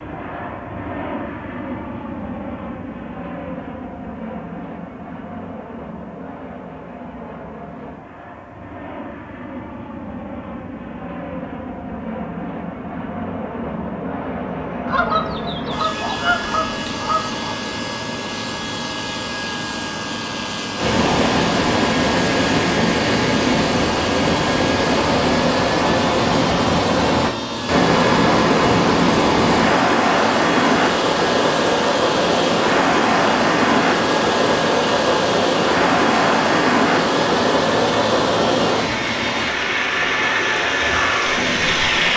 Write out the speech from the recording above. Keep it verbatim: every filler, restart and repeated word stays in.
(no speech)